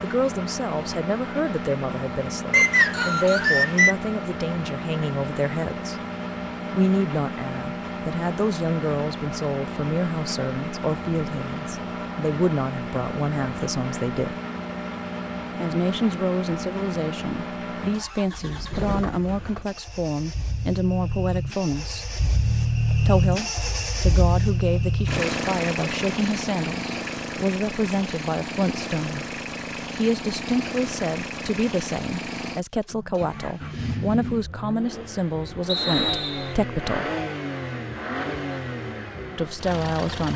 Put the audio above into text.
The girls themselves had never heard that their mother had been a slave, and therefore knew nothing of the danger hanging over their heads. We need not add that had those young girls been sold for mere house servants or field hands, they would not have brought one half the sums they did. As nations rose in civilization, these fancies put on a more complex form and a more poetic fullness. Tohil, the god who gave the Quiches fire by shaking his sandals, was represented by a flint stone. He is distinctly said to be the same as Quetzalcoatl, one of whose commonest symbols was a flint, Tecpitl, of sterile astronomy.